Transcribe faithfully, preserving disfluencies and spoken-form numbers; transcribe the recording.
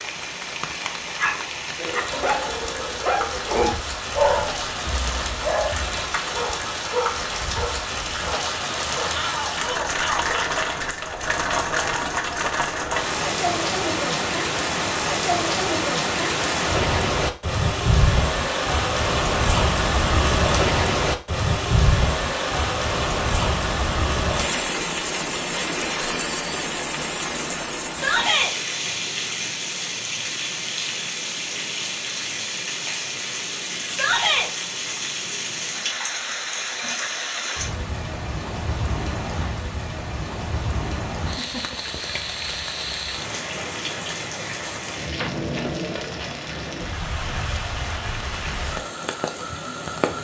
(no speech)